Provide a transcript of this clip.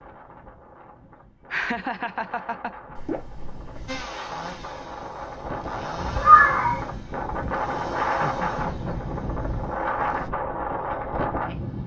(no speech)